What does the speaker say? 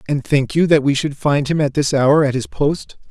And think you that we should find him at this hour at his post?